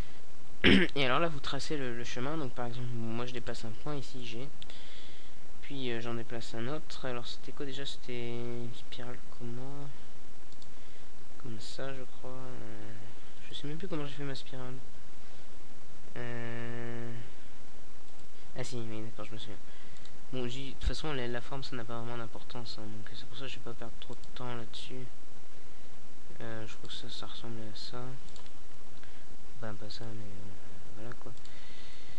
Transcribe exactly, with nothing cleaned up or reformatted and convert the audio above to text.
Et alors là vous tracez le, le chemin, donc par exemple moi je déplace un point ici G, puis euh, j'en déplace un autre. Alors c'était quoi déjà? C'était une spirale comment? Comme ça je crois. euh, je sais même plus comment j'ai fait ma spirale. euh... Ah si, oui d'accord, je me souviens. Bon, de toute façon la, la forme ça n'a pas vraiment d'importance, hein, donc c'est pour ça que je vais pas perdre trop de temps là-dessus. euh, je crois que ça, ça ressemblait à ça. Bah pas ça, mais euh, voilà quoi.